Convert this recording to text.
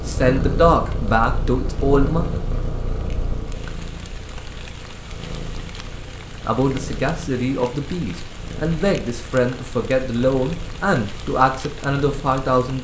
sent the dog back to its old mother. About the sagacity of the beast, and begged his friend to forget the loan and to accept another 5,000